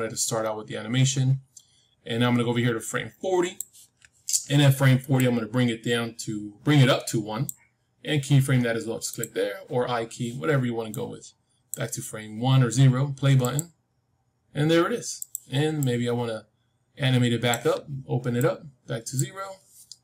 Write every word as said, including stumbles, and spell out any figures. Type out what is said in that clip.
to start out with the animation. And I'm going to go over here to frame forty. And at frame forty, I'm going to bring it down to, bring it up to one. And keyframe that as well. Just click there, or I key, whatever you want to go with. Back to frame one or zero, play button. And there it is. And maybe I want to animate it back up, open it up, back to zero.